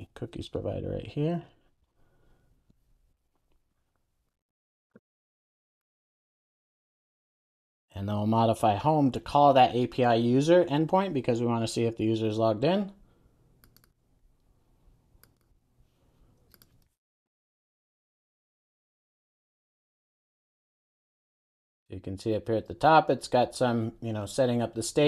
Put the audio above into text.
cookies provider right here. And then we'll modify home to call that API user endpoint because we want to see if the user is logged in. You can see up here at the top, it's got some, setting up the state.